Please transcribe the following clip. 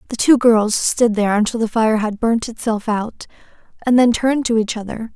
The two girls stood there until the fire had burnt itself out, and then turned to each other.